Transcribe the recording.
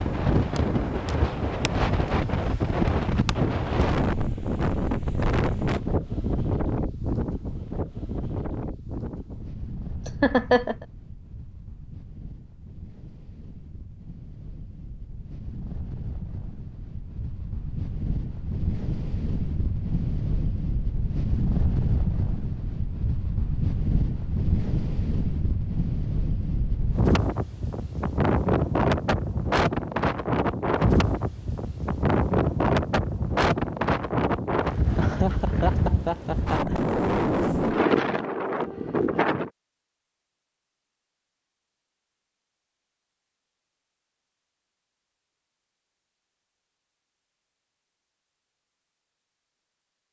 (no speech)